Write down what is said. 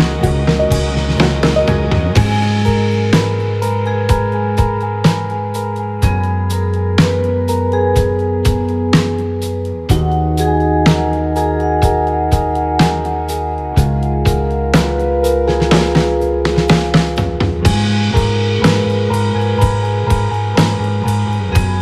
(no speech)